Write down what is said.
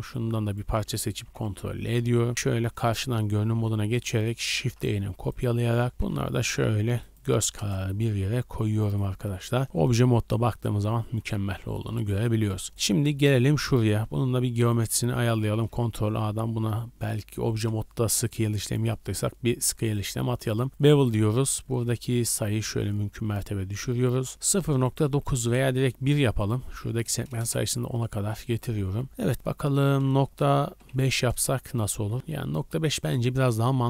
Şundan da bir parça seçip kontrol ediyorum. Şöyle karşıdan görünüm moduna geçerek Shift E'nin kopyalayarak bunları da şöyle göz kararı bir yere koyuyorum arkadaşlar. Obje modda baktığımız zaman mükemmel olduğunu görebiliyoruz. Şimdi gelelim şuraya. Bunun da bir geometrisini ayarlayalım. Ctrl A'dan buna belki obje modda scale işlemi yaptıysak bir scale işlemi atayalım. Bevel diyoruz. Buradaki sayıyı şöyle mümkün mertebe düşürüyoruz. 0.9 veya direkt 1 yapalım. Şuradaki segment sayısını 10'a kadar getiriyorum. Evet bakalım 0.5 yapsak nasıl olur? Yani 0.5 bence biraz daha mantıklı